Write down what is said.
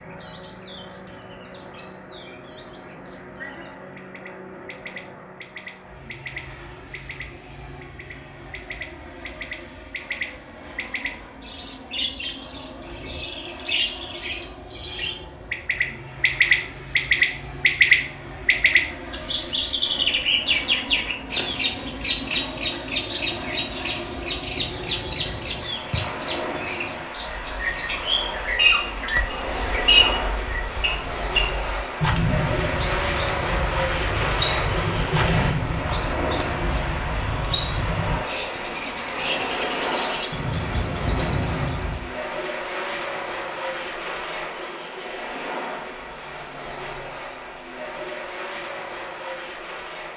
(no speech)